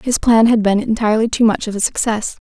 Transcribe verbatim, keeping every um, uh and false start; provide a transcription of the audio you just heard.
His plan had been entirely too much of a success.